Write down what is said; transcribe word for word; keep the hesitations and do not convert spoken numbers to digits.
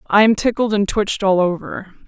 I am tickled and twitched all over.